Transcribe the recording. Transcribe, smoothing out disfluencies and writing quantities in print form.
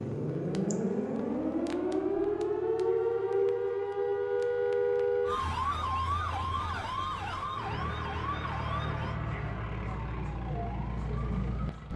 (no speech)